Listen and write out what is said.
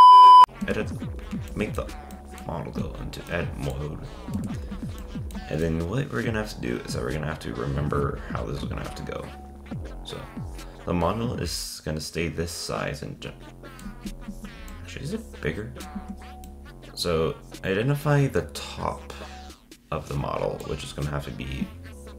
Make the model go into edit mode. And then what we're gonna have to do is that we're gonna have to remember how this is gonna have to go. So the model is gonna stay this size and actually, is it bigger? So identify the top of the model, which is gonna have to be